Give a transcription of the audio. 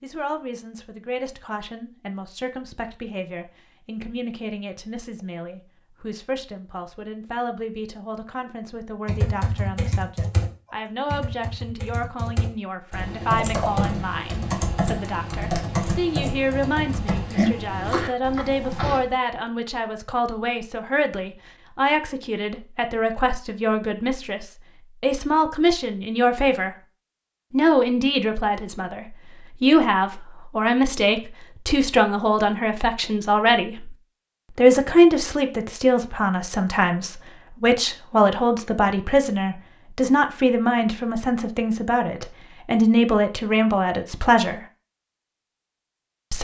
These were all reasons for the greatest caution and most circumspect behaviour in communicating it to Mrs. Maylie, whose first impulse would infallibly be to hold a conference with the worthy doctor on the subject. "I have no objection to your calling in your friend, if I may call in mine," said the doctor. "Seeing you here reminds me, Mr. Giles, that on the day before that on which I was called away so hurriedly, I executed, at the request of your good mistress, a small commission in your favour." "No, indeed," replied his mother. "You have, or I mistake, too strong a hold on her affections already." "There is a kind of sleep that steals upon us sometimes, which, while it holds the body prisoner, does not free the mind from a sense of things about it, and enable it to ramble at its pleasure."